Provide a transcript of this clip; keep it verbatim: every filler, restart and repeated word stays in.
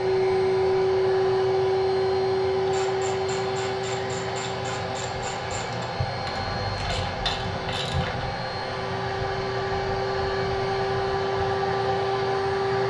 (no speech)